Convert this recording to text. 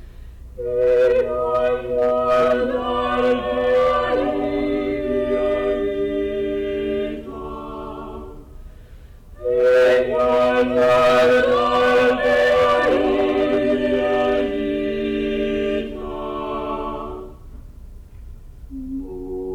(no speech)